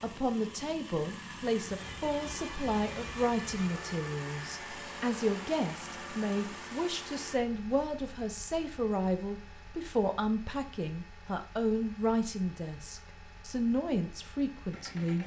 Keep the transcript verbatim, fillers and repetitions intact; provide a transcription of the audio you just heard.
Upon the table place a full supply of writing materials, as your guest may wish to send word of her safe arrival before unpacking her own writing desk. Annoyance frequently